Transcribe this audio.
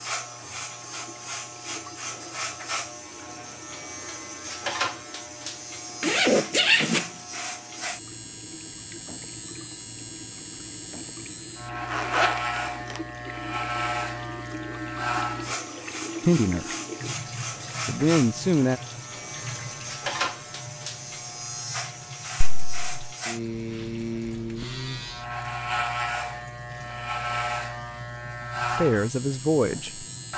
Pinky nurse. Begin soon after. Fares of his voyage.